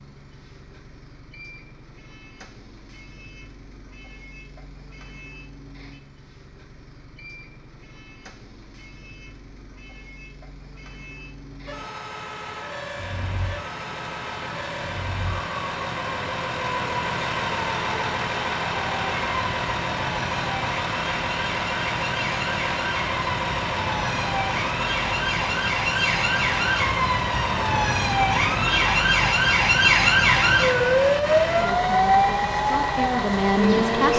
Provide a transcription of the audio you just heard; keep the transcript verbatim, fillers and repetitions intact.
The man just passed